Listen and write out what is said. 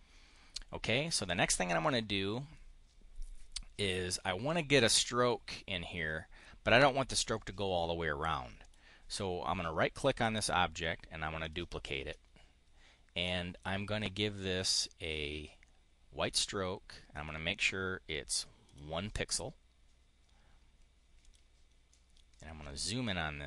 Okay, so the next thing I want to do is I want to get a stroke in here, but I don't want the stroke to go all the way around. So I'm going to right click on this object and I'm going to duplicate it. And I'm going to give this a white stroke. I'm going to make sure it's 1 pixel. And I'm going to zoom in on